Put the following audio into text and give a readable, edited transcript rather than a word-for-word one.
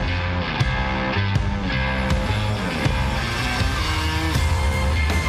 (no speech)